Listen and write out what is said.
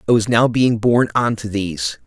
It was now being borne onto these.